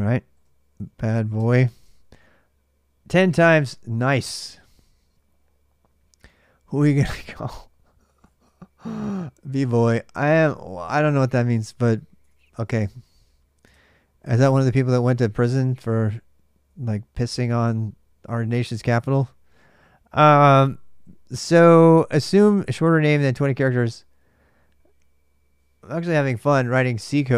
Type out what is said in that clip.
Right. Bad boy. 10 times. Nice. Who are you going to go? B-boy. I don't know what that means, but okay. Is that one of the people that went to prison for like pissing on our nation's capital? So assume a shorter name than 20 characters. I'm actually having fun writing C code.